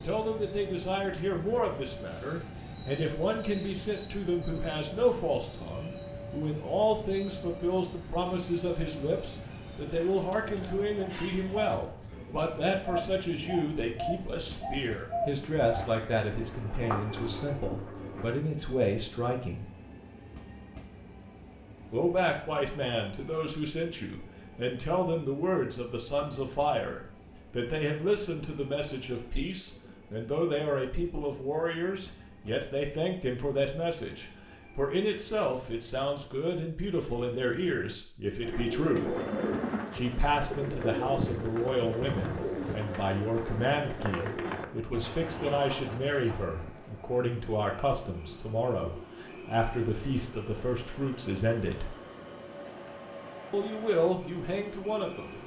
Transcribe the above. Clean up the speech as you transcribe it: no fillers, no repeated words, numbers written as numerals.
Tell them that they desire to hear more of this matter, and if one can be sent to them who has no false tongue, who in all things fulfills the promises of his lips, that they will hearken to him and treat him well. But that for such as you they keep a spear. His dress, like that of his companions, was simple, but in its way striking. Go back, white man, to those who sent you, and tell them the words of the sons of fire, that they have listened to the message of peace, and though they are a people of warriors, yet they thanked him for that message. For in itself it sounds good and beautiful in their ears, if it be true. She passed into the house of the royal women, and by your command, king, it was fixed that I should marry her, according to our customs, tomorrow, after the feast of the first fruits is ended. You will, you hang to one of them.